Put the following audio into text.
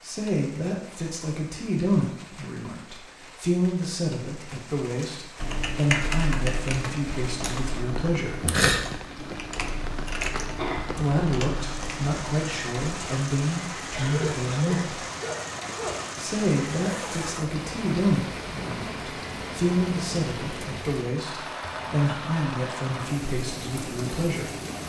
Say, that fits like a T, don't it? He remarked, feeling the set of it at the waist, and kind of from he wasted with real pleasure. The lad looked, not quite sure, of being turned over. Say, that fits like a T, don't it? He remarked, feeling the set of it at the waist, and kind of from he wasted with real pleasure.